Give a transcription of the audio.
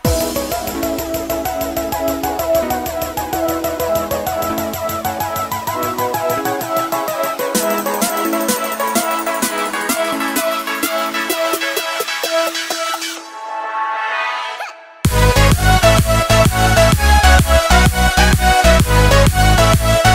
(no speech)